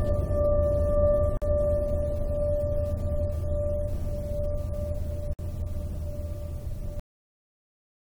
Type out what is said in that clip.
(no speech)